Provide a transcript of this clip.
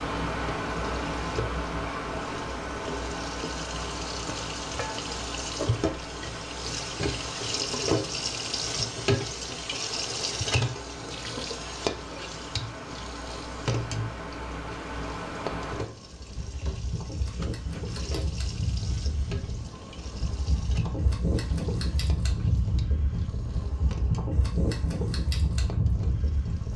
(no speech)